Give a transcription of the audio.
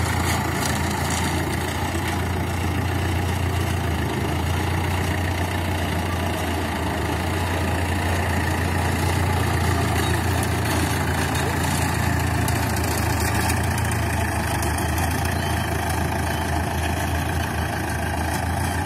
(no speech)